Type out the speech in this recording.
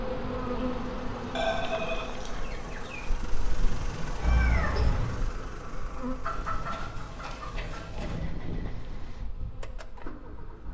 (no speech)